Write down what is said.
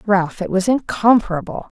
Ralph, it was incomparable.